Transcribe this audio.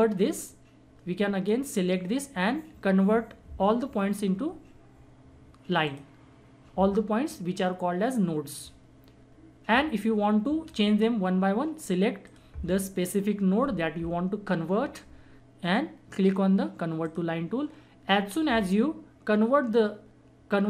this, we can again select this and convert all the points into line, all the points which are called as nodes. And if you want to change them one by one, select the specific node that you want to convert and click on the convert to line tool. As soon as you convert the